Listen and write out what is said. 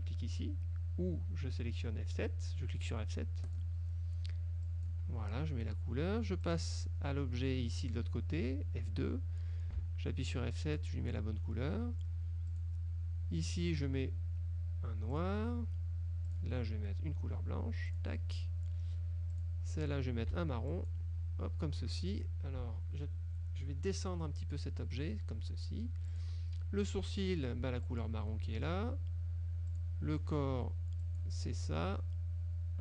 clique ici, ou je sélectionne F7, je clique sur F7. Voilà, je mets la couleur, je passe à l'objet ici de l'autre côté, F2, j'appuie sur F7, je lui mets la bonne couleur. Ici, je mets un noir, là je vais mettre une couleur blanche, tac. Celle-là, je vais mettre un marron, hop, comme ceci. Alors, je vais descendre un petit peu cet objet, comme ceci. Le sourcil, la couleur marron qui est là. Le corps, c'est ça.